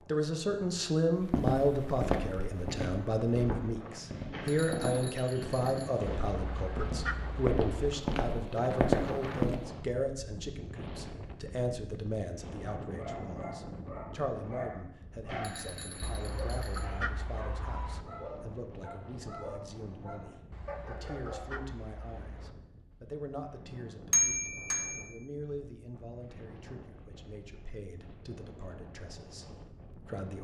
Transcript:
There was a certain slim, mild apothecary in the town by the name of Meeks. Here I encountered 5 other pallid culprits who had been fished out of divers' coal pens, garrets, and chicken coops to answer the demands of the outraged laws. Charlie Martin had hid himself in a pile of gravel behind his father's house and looked like a recently exhumed mummy. The tears flew to my eyes, but they were not the tears of defeat. They were merely the involuntary tribute which nature paid to the departed tresses. Cried the